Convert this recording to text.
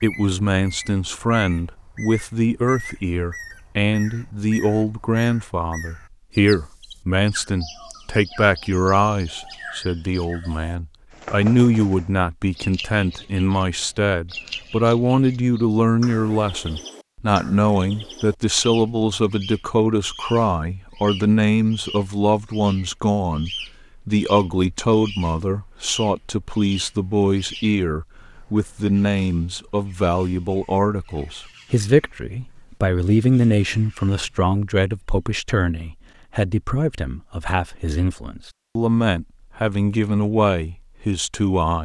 It was Manston's friend with the Earth Ear and the old grandfather. "Here, Manston, take back your eyes," said the old man. "I knew you would not be content in my stead, but I wanted you to learn your lesson, not knowing that the syllables of a Dakota's cry are the names of loved ones gone. The ugly toad mother sought to please the boy's ear with the names of valuable articles." His victory, by relieving the nation from the strong dread of popish tyranny, had deprived him of half his influence. Lament having given away his 2 eyes.